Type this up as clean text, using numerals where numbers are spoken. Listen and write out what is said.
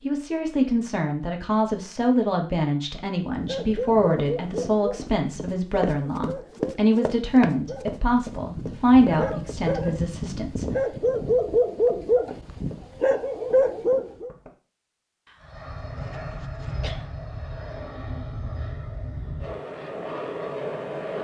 He was seriously concerned that a cause of so little advantage to anyone should be forwarded at the sole expense of his brother-in-law, and he was determined, if possible, to find out the extent of his assistance.